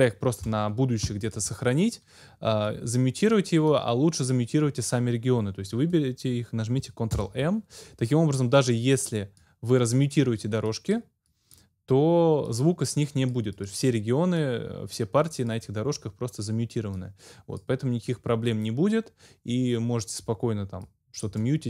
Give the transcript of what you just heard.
их просто на будущее где-то сохранить, замьютируйте его, а лучше замьютируйте сами регионы. То есть выберите их, нажмите Ctrl-M. Таким образом, даже если вы размьютируете дорожки, то звука с них не будет. То есть все регионы, все партии на этих дорожках просто замьютированы. Вот, поэтому никаких проблем не будет, и можете спокойно там что-то мьютить.